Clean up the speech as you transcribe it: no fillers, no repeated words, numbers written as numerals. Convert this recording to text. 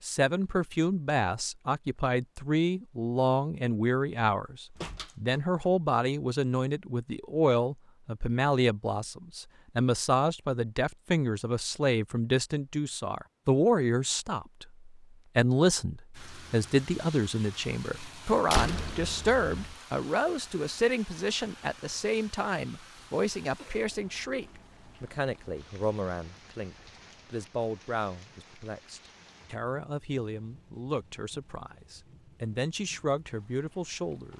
7 perfumed baths occupied 3 long and weary hours. Then her whole body was anointed with the oil of pimalia blossoms and massaged by the deft fingers of a slave from distant Dusar. The warriors stopped and listened, as did the others in the chamber. Turan, disturbed, arose to a sitting position at the same time, voicing a piercing shriek. Mechanically, Romoran clinked, but his bold brow was perplexed. Tara of Helium looked her surprise, and then she shrugged her beautiful shoulders